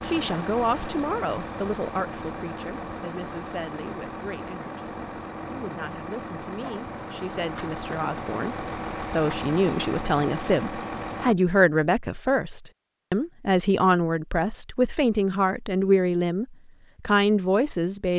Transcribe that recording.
"She shall go off to morrow, the little artful creature," said Mrs. Sedley, with great energy. "You would not have listened to me," she said to Mr. Osborne, though she knew she was telling a fib, "had you heard Rebecca first," as he onward pressed, with fainting heart and weary limb. Kind voices bade